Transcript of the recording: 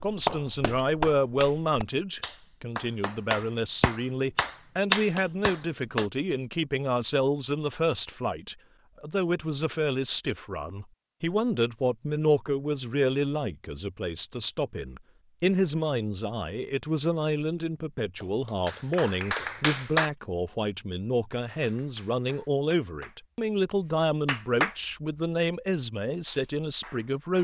Constance and I were well mounted," continued the Baroness serenely, "and we had no difficulty in keeping ourselves in the first flight, though it was a fairly stiff run." He wondered what Minorca was really like as a place to stop in. In his mind's eye it was an island in perpetual half-mourning, with black or white Minorca hens running all over it, a little diamond brooch with the name Esmé set in a sprig of roses.